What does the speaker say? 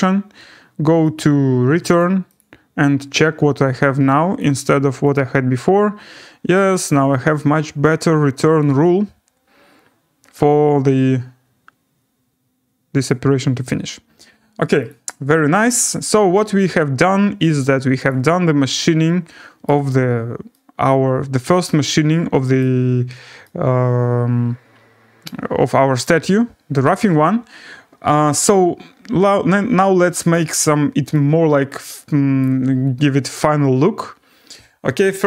go to return and check what I have now instead of what I had before. Yes, now I have much better return rule for this operation to finish. Okay, very nice. So what we have done is that we have done the machining of the first machining of the of our statue, the roughing one. So now let's make it more like give it final look. Okay.